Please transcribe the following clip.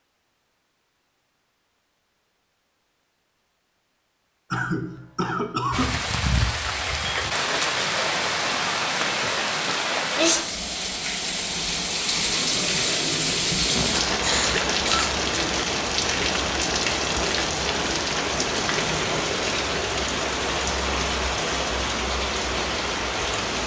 (no speech)